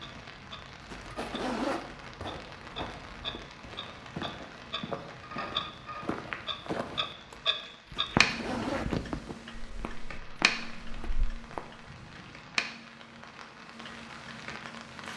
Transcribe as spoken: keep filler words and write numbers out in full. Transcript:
(no speech)